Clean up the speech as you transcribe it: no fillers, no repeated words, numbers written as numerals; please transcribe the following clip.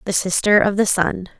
the sister of the sun.